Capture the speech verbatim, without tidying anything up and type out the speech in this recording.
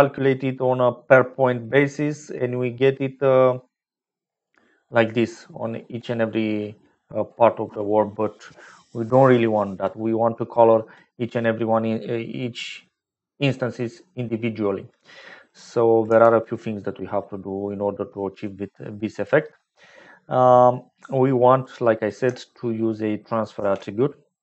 calculate it on a per point basis, and we get it uh, like this on each and every uh, part of the word. But we don't really want that. We want to color each and every one in uh, each instances individually. So there are a few things that we have to do in order to achieve with this effect. Um, we want, like I said, to use a transfer attribute.